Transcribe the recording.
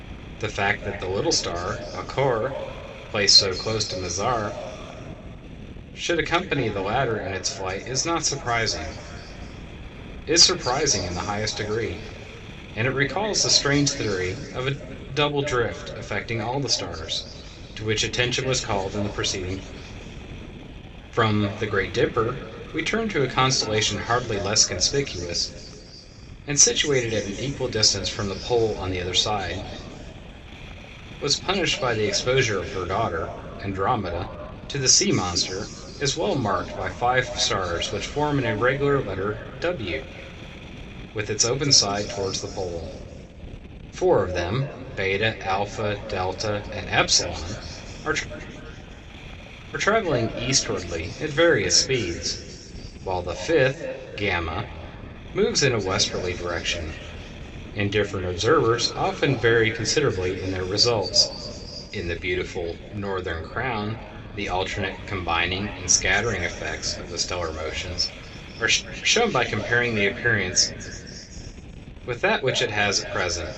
The fact that the little star, Akor, placed so close to Mizar, should accompany the latter in its flight is not surprising. It is surprising in the highest degree, and it recalls the strange theory of a double drift affecting all the stars, to which attention was called in the preceding. From the Great Dipper, we turn to a constellation hardly less conspicuous, and situated at an equal distance from the pole on the other side. Was punished by the exposure of her daughter, Andromeda, to the sea monster, is well marked by 5 stars which form an irregular letter W, with its open side towards the pole. 4 of them, Beta, Alpha, Delta, and Epsilon, are traveling eastwardly at various speeds, while the 5th, Gamma, moves in a westerly direction, and different observers often vary considerably in their results. In the beautiful Northern Crown, the alternate combining and scattering effects of the stellar motions are shown by comparing the appearance with that which it has at present.